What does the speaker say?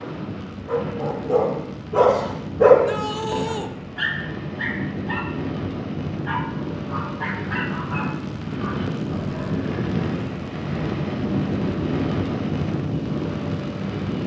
(no speech)